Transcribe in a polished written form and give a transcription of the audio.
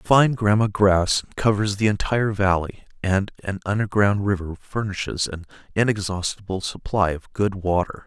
Fine grama grass covers the entire valley, and an underground river furnishes an inexhaustible supply of good water.